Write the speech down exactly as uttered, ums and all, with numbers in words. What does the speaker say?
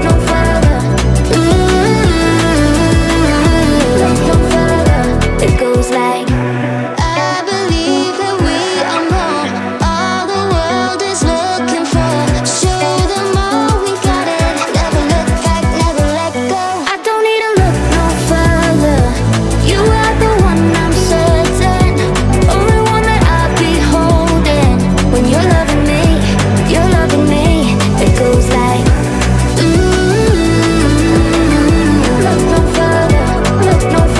no further. Mm-hmm. Look no further. It goes like, I believe that we are more. All the world is looking for. Show them all we got it. Never look back, never let go. I don't need to look no further. You are the one I'm certain. Only one that I'll be holding. When you're loving me, you're loving me. It goes like, mm-hmm. Look no further, look no further.